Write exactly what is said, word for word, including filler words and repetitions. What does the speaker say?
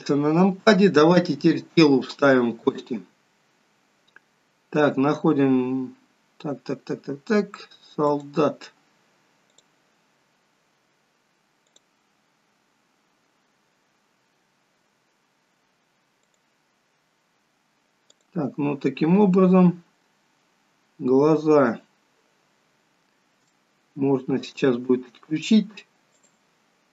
На нампаде давайте теперь телу вставим кости. Так, находим... Так, так, так, так, так. Солдат. Так, ну таким образом глаза можно сейчас будет отключить.